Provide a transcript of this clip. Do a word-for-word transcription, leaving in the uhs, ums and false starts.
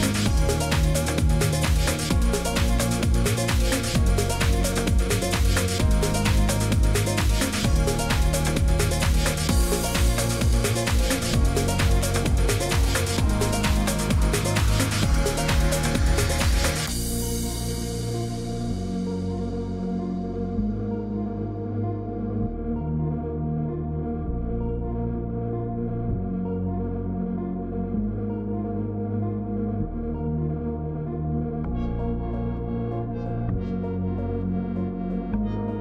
(no speech)